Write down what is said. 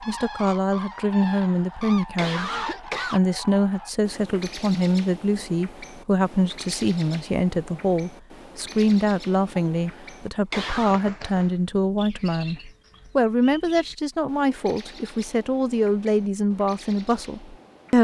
Mr. Carlyle had driven home in the pony carriage, and the snow had so settled upon him that Lucy, who happened to see him as he entered the hall, screamed out laughingly that her papa had turned into a white man. "Well, remember that it is not my fault if we set all the old ladies in Bath in a bustle."